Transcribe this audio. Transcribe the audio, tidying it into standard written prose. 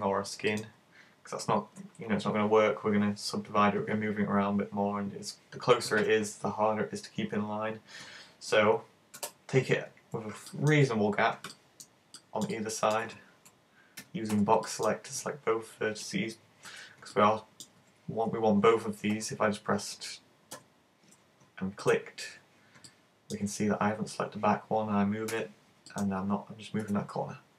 our skin, because that's not, it's not going to work. We're going to subdivide it, we're going to be moving it around a bit more, and the closer it is, the harder it is to keep in line. So take it with a reasonable gap on either side, using box select to select both vertices, because we want both of these. If I just pressed and clicked, we can see that I haven't selected the back one, and I move it, and I'm just moving that corner.